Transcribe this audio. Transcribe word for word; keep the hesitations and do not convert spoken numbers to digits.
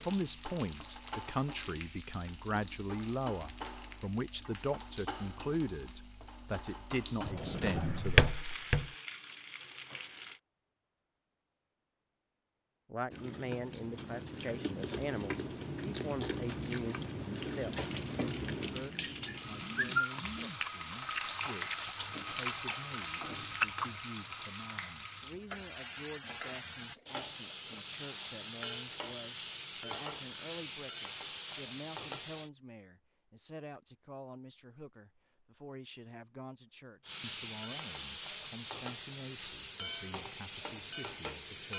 From this point, the country became gradually lower, from which the doctor concluded that it did not extend to the... Like man in the classification of animals, he forms a genus himself. Search my former instructions, which, in case of need, will give you the command. The reason of George Bascom's absence from church that morning was that after an early breakfast he had mounted Helen's mare and set out to call on Mister Hooker before he should have gone to church. Into our own, Constantinople had been the capital city of the Turks.